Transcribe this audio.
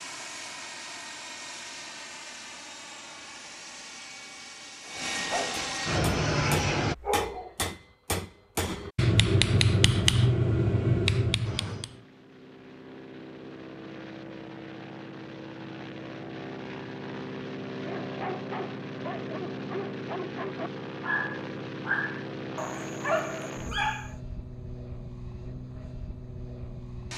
(no speech)